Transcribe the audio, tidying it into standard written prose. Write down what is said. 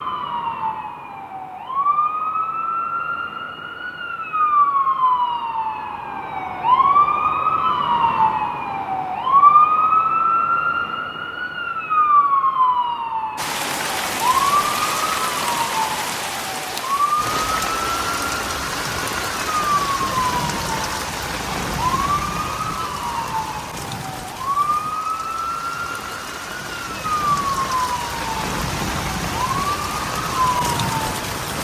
(no speech)